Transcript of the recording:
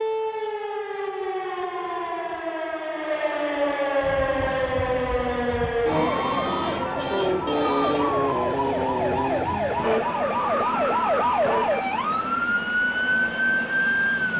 (no speech)